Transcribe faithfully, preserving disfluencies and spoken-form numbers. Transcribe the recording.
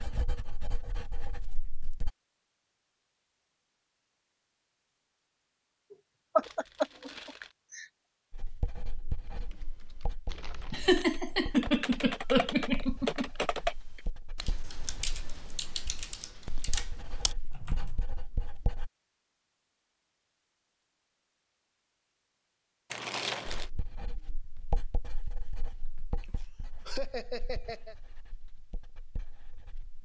(no speech)